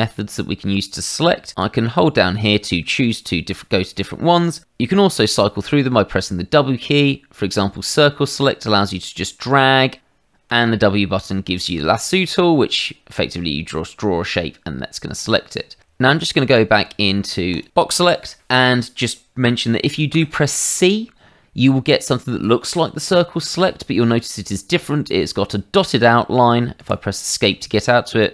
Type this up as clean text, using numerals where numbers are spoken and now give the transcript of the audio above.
methods that we can use to select. I can hold down here to choose to go to different ones. You can also cycle through them by pressing the W key. For example, circle select allows you to just drag, and the W button gives you the lasso tool, which effectively you draw a shape and that's going to select it. Now I'm just going to go back into box select and just mention that if you do press C, you will get something that looks like the circle select, but you'll notice it is different. It's got a dotted outline. If I press escape to get out to it,